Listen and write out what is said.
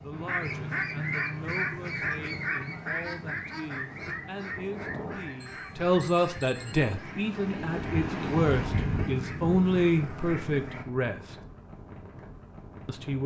the largest and the nobler faith in all that is and is to be, tells us that death, even at its worst, is only perfect rest.